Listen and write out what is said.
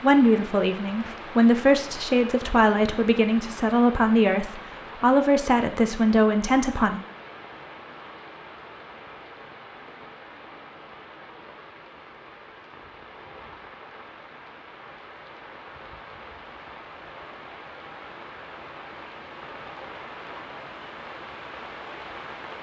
One beautiful evening, when the first shades of twilight were beginning to settle upon the earth, Oliver sat at this window intent upon